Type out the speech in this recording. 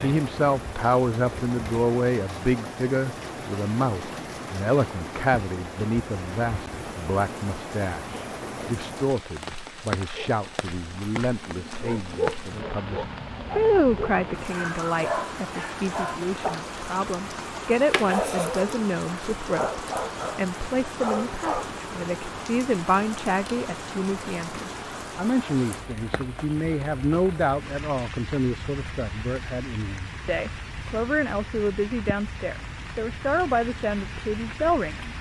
He himself towers up in the doorway, a big figure with a mouth and eloquent cavity beneath a vast black mustache, distorted by his shouts of these relentless agents for the public. "Ooh!" cried the king in delight at the speedy solution of the problem. "Get at once a dozen gnomes with ropes, and place them in the passage where they can seize and bind Shaggy as soon as he enters." I mention these things so that you may have no doubt at all concerning the sort of stuff Bert had in him. Clover and Elsie were busy downstairs. They were startled by the sound of Katie's bell ringing.